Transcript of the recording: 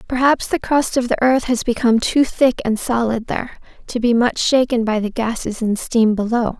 Perhaps the crust of the earth has become too thick and solid there to be much shaken by the gases and steam below.